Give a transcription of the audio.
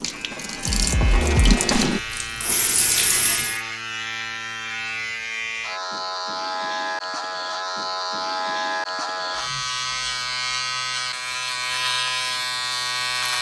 (no speech)